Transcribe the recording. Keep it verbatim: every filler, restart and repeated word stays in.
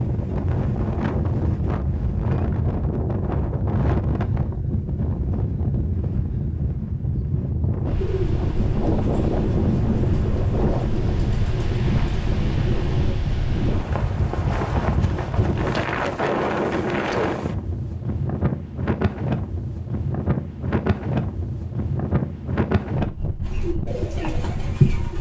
(no speech)